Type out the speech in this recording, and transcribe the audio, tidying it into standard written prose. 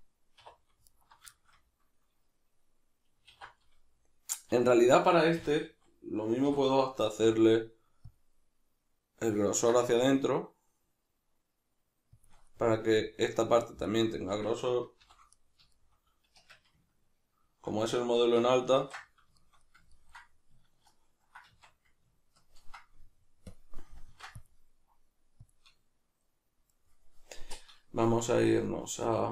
En realidad para este, lo mismo puedo hasta hacerle el grosor hacia adentro, para que esta parte también tenga grosor. Como es el modelo en alta, vamos a irnos a